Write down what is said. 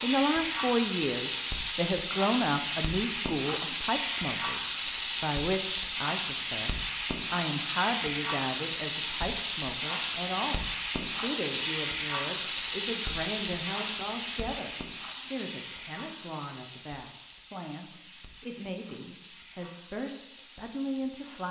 In the last 4 years, there has grown up a new school of pipe smokers, by which, I suspect, I am hardly regarded as a pipe smoker at all. Hooters, you observe, is a grander house altogether. There is a tennis lawn at the back. Plants, it may be, has burst suddenly into flower.